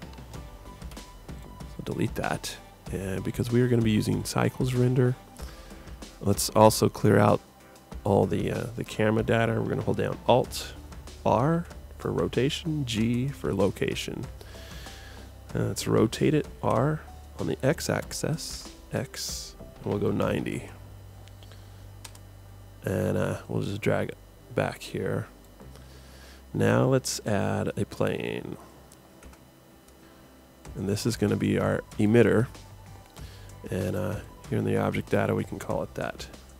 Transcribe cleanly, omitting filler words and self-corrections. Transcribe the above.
So delete that. Because we are going to be using cycles render. Let's also clear out all the camera data. We're going to hold down Alt R for rotation, G for location. Let's rotate it, R on the X-axis, X, and we'll go 90. And we'll just drag it back here. Now let's add a plane. And this is going to be our emitter. And here in the object data, we can call it that.